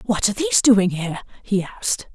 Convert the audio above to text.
"What are these doing here?" he asked.